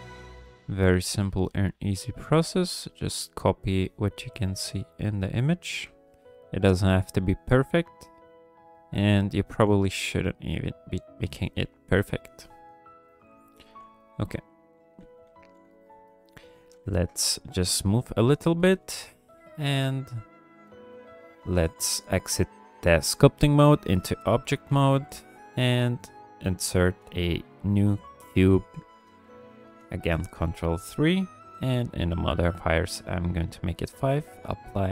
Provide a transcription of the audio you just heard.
Very simple and easy process. Just copy what you can see in the image. It doesn't have to be perfect, and you probably shouldn't even be making it perfect. Okay. Let's just move a little bit, and let's exit the sculpting mode into object mode and insert a new cube. Again, Ctrl 3, and in the modifiers I'm going to make it 5, apply